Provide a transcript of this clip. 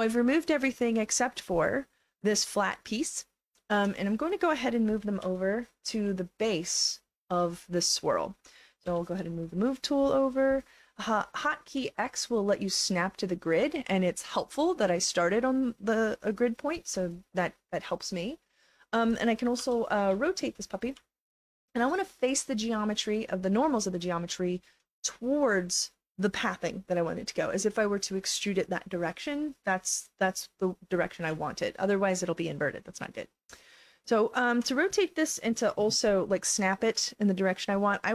I've removed everything except for this flat piece, and I'm going to go ahead and move them over to the base of this swirl. So I'll go ahead and move the move tool over. Hotkey X will let you snap to the grid, and it's helpful that I started on a grid point, so that helps me. And I can also rotate this puppy, and I want to face the geometry of the normals of the geometry towards the pathing that I want it to go, as if I were to extrude it that direction. That's the direction I want it. Otherwise, it'll be inverted. That's not good. So to rotate this and to also like snap it in the direction I want,